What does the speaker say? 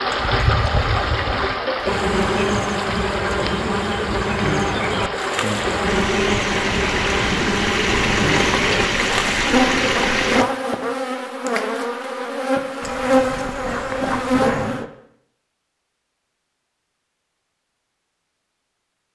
(no speech)